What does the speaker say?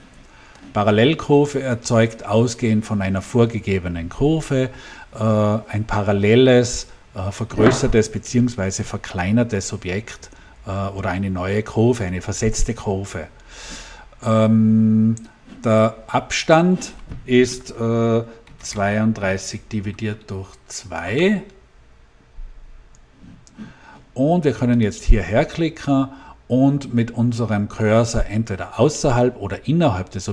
Parallelkurve erzeugt ausgehend von einer vorgegebenen Kurve ein paralleles, vergrößertes bzw. verkleinertes Objekt oder eine neue Kurve, eine versetzte Kurve. Der Abstand ist 32 dividiert durch 2 und wir können jetzt hierher klicken und mit unserem Cursor entweder außerhalb oder innerhalb des